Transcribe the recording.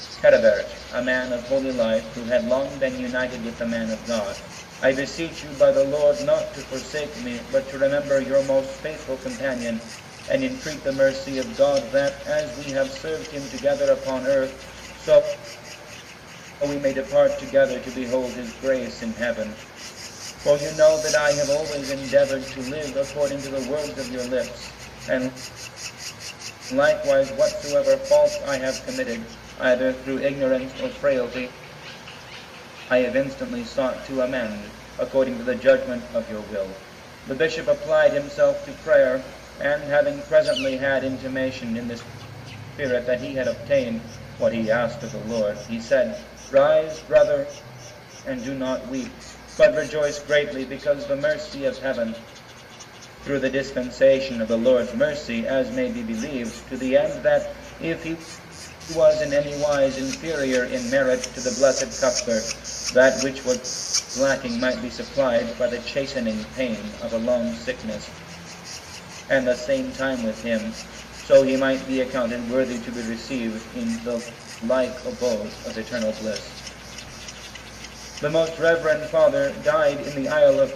Herebert, a man of holy life, who had long been united with the man of God, I beseech you by the Lord not to forsake me, but to remember your most faithful companion, and entreat the mercy of God that, as we have served him together upon earth, so we may depart together to behold his grace in heaven. For you know that I have always endeavored to live according to the words of your lips, and likewise whatsoever faults I have committed, either through ignorance or frailty, I have instantly sought to amend, according to the judgment of your will. The bishop applied himself to prayer, and having presently had intimation in the Spirit that he had obtained what he asked of the Lord, he said, Rise, brother, and do not weep, but rejoice greatly, because the mercy of heaven, through the dispensation of the Lord's mercy, as may be believed, to the end that, if he was in any wise inferior in merit to the blessed Cuthbert, that which was lacking might be supplied by the chastening pain of a long sickness, and the same time with him, so he might be accounted worthy to be received in the like abode of eternal bliss. The most reverend Father died in the Isle of